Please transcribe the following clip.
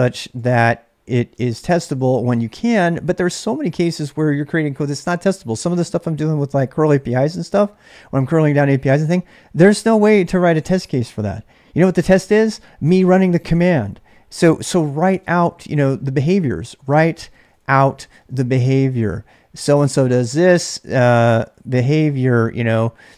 such that it is testable when you can, but there's so many cases where you're creating code that's not testable. Some of the stuff I'm dealing with, like curl APIs and stuff, when I'm curling down APIs and things, there's no way to write a test case for that. You know what the test is? Me running the command. So write out, you know, the behaviors, write out the behavior. So-and-so does this behavior, you know,